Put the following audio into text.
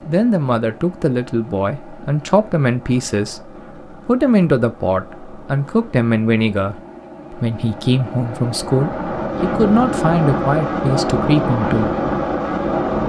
Then the mother took the little boy and chopped him in pieces, put him into the pot and cooked him in vinegar. When he came home from school, he could not find a quiet place to creep into.